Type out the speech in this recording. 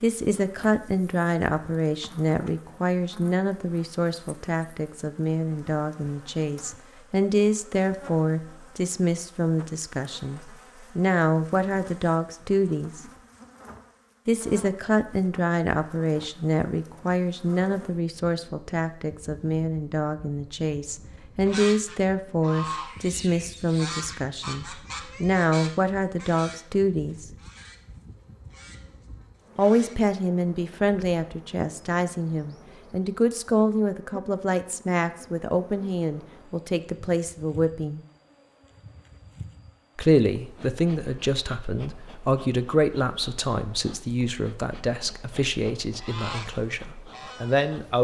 This is a cut and dried operation that requires none of the resourceful tactics of man and dog in the chase, and is, therefore, dismissed from the discussion. Now, what are the dog's duties? This is a cut and dried operation that requires none of the resourceful tactics of man and dog in the chase, and is, therefore, dismissed from the discussion. Now, what are the dog's duties? Always pet him and be friendly after chastising him, and a good scolding with a couple of light smacks with open hand will take the place of a whipping. Clearly, the thing that had just happened argued a great lapse of time since the user of that desk officiated in that enclosure. And then